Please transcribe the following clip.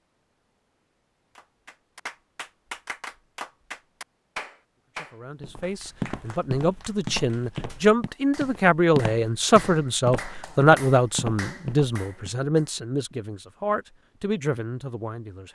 Around his face and buttoning up to the chin, jumped into the cabriolet and suffered himself, though not without some dismal presentiments and misgivings of heart, to be driven to the wine dealer's